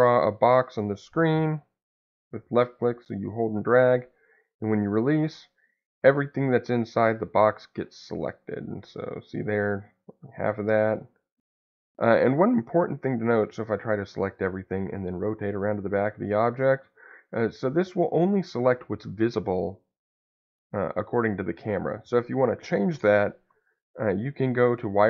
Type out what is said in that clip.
draw a box on the screen with left click, so you hold and drag, and when you release, everything that's inside the box gets selected. And so see there, half of that. And one important thing to note, so if I try to select everything and then rotate around to the back of the object, so this will only select what's visible according to the camera. So if you want to change that, you can go to